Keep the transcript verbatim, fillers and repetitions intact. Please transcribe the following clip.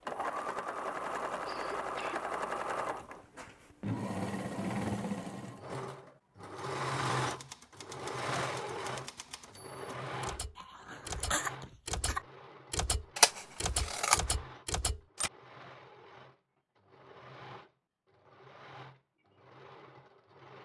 (no speech)